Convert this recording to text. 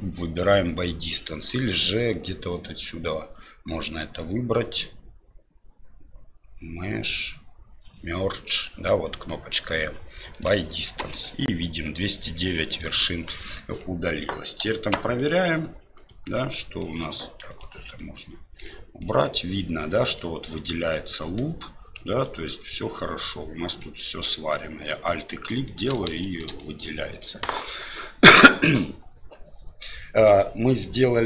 выбираем by distance. Или же где-то вот отсюда можно это выбрать. Mesh, Merge, да, вот кнопочка M, by distance. И видим 209 вершин удалилось. Теперь там проверяем, да, что у нас. Так, вот это можно убрать. Видно, да, что вот выделяется луп. Да, то есть все хорошо. У нас тут все сварено. Я Alt и клик делаю и выделяется. Мы сделали